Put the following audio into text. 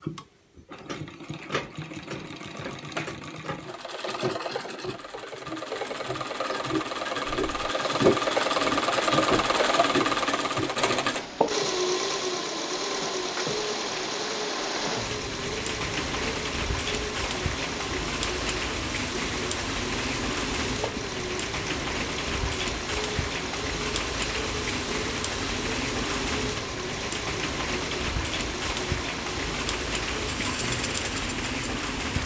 (no speech)